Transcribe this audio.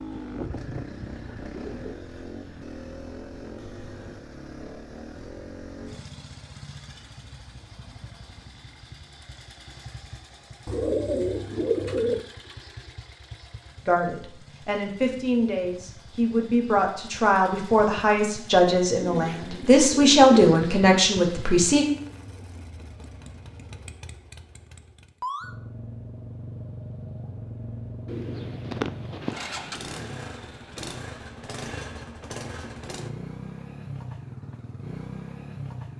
Guarded, and in 15 days he would be brought to trial before the highest judges in the land. This we shall do in connection with the preceding.